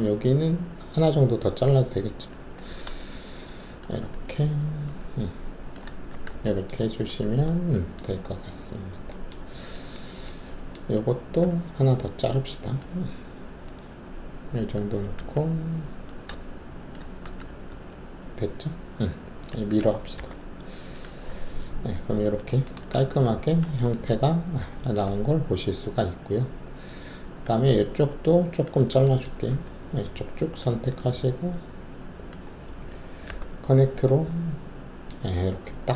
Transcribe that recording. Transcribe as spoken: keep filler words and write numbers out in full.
여기는 하나 정도 더 잘라도 되겠죠. 이렇게 음. 이렇게 해주시면 음, 될 것 같습니다. 요것도 하나 더 자릅시다. 음. 이 정도 넣고 됐죠? 음. 밀어 합시다. 네, 그럼 이렇게 깔끔하게 형태가 나온 걸 보실 수가 있고요. 그 다음에 이쪽도 조금 잘라줄게요. 이쪽 쭉 선택하시고 커넥트로 네, 이렇게 딱